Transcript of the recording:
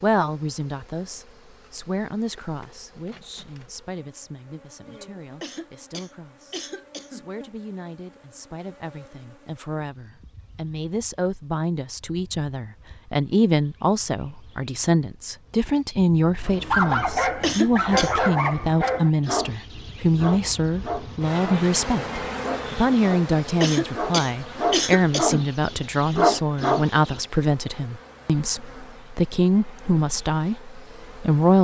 "Well," resumed Athos, "swear on this cross, which, in spite of its magnificent material, is still a cross. Swear to be united in spite of everything, and forever. And may this oath bind us to each other, and even, also, our descendants. Different in your fate from us, you will have a king without a minister, whom you may serve, love, and respect." Upon hearing D'Artagnan's reply, Aramis seemed about to draw his sword, when Athos prevented him. "The king who must die, and royal